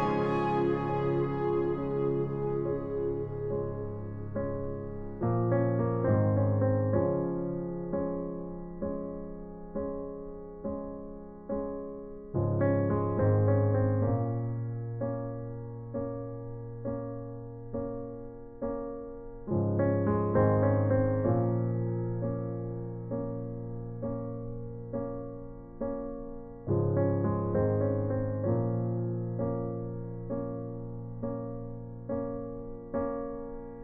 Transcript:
(no speech)